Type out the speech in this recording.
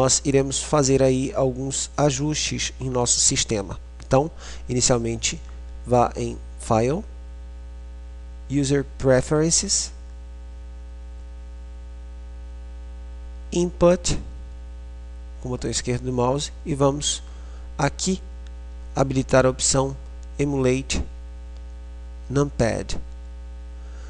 nós iremos fazer aí alguns ajustes em nosso sistema. Então, inicialmente, vá em File, User Preferences, Input, com o botão esquerdo do mouse, e vamos aqui habilitar a opção Emulate Numpad.